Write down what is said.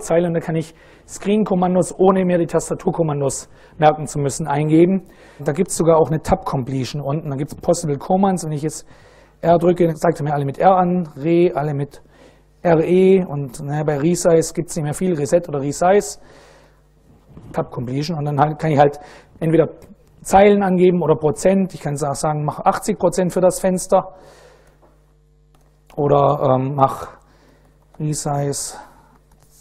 Zeile und dann kann ich Screen-Kommandos, ohne mir die Tastaturkommandos merken zu müssen, eingeben. Da gibt es sogar auch eine Tab-Completion unten. Da gibt es Possible Commands. Wenn ich jetzt R drücke, zeigt er mir alle mit R an, Re, alle mit RE und bei Resize gibt es nicht mehr viel, Reset oder Resize. Tab-Completion und dann kann ich halt entweder Zeilen angeben oder Prozent. Ich kann sagen, mach 80% für das Fenster oder mach Resize